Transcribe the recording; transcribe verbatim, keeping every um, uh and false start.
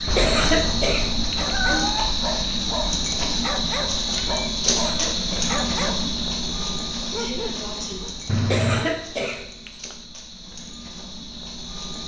(no speech)